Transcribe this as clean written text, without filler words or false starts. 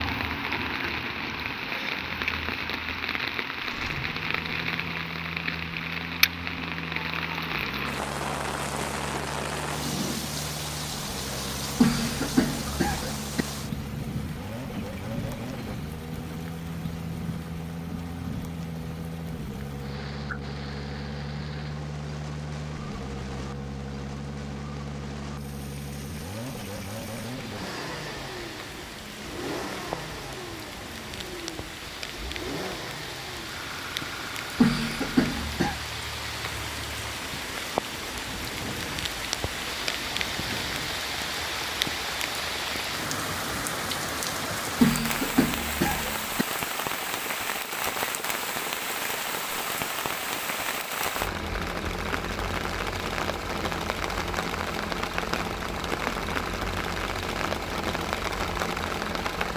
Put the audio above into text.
(no speech)